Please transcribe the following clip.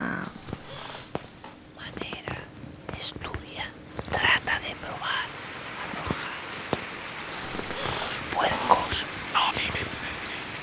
manera. Estudia, trata de probar, arroja. Los puercos no viven.